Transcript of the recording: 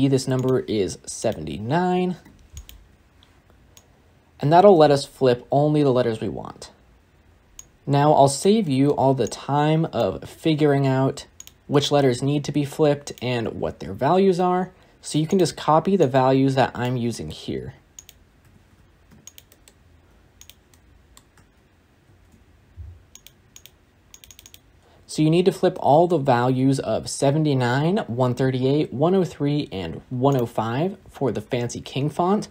This number is 79. And that'll let us flip only the letters we want. Now I'll save you all the time of figuring out which letters need to be flipped and what their values are, so you can just copy the values that I'm using here. So you need to flip all the values of 79, 138, 103, and 105 for the fancy King font.